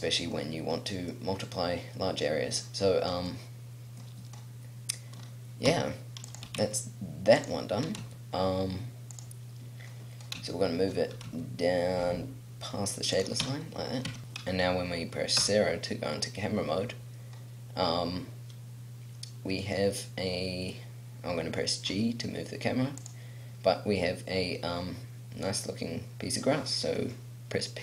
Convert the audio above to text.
especially when you want to multiply large areas. So yeah, that's that one done. So we're going to move it down past the shadeless line like that. And now when we press 0 to go into camera mode, we have a, I'm going to press G to move the camera, but we have a nice looking piece of grass. So press P